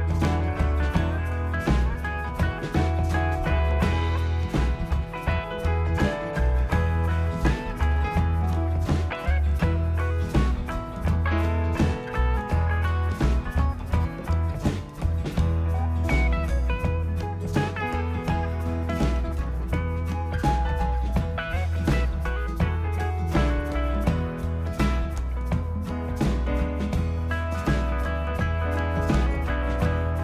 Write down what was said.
(no speech)